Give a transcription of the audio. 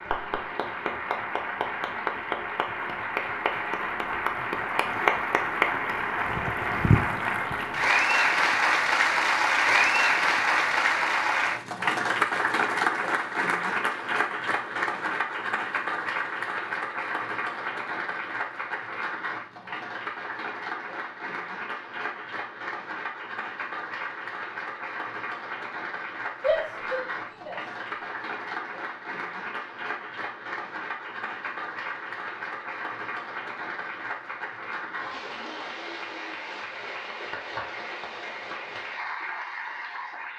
(no speech)